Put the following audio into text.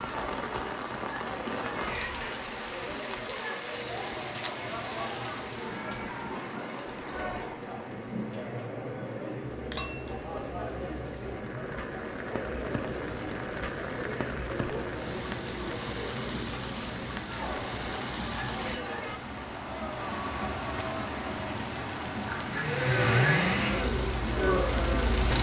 (no speech)